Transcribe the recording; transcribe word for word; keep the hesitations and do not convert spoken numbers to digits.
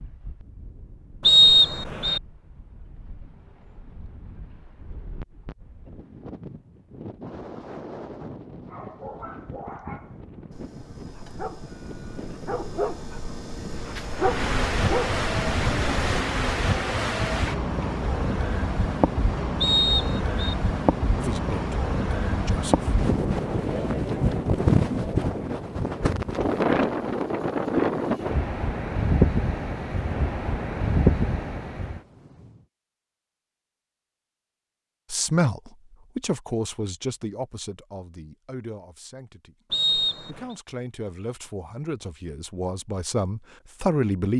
Smell, which of course was just the opposite of the odor of sanctity. The Count's claim to have lived for hundreds of years was, by some, thoroughly believed.